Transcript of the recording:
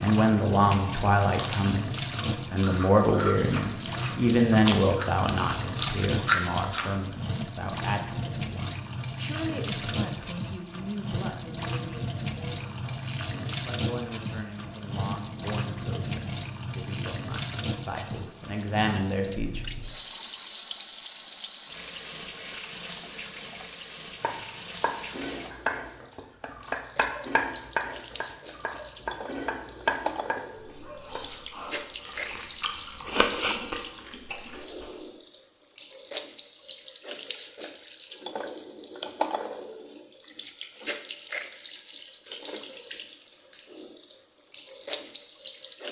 And when the long twilight cometh, and the mortal weariness, even then wilt thou not disappear from our firmament, thou advocate. Surely it was correct to infuse new blood in the radiating void. Like one returning from long-foreign sojourns, Yahuwah my disciples and examine their features.